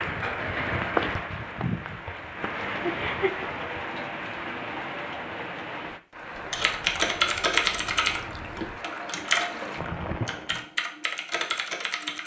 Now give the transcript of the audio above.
(no speech)